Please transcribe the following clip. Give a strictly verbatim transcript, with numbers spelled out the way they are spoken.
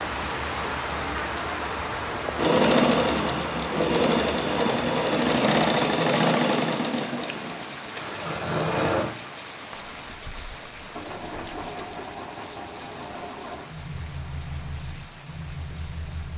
(no speech)